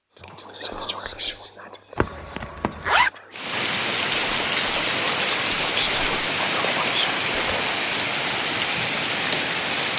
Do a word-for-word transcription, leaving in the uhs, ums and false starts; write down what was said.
Listen to the sinister sexual madness.